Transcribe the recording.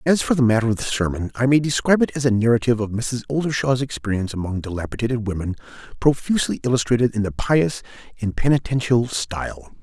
As for the matter of the sermon, I may describe it as a narrative of Mrs. Oldershaw's experience among dilapidated women, profusely illustrated in the pious and penitential style.